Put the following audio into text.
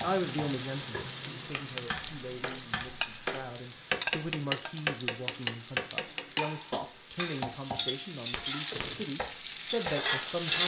I was the only gentleman. He was taking care of two ladies in the midst of the crowd, and the witty Marquise was walking in front of us. Young Fop, turning the conversation on the police of the city, said that for some time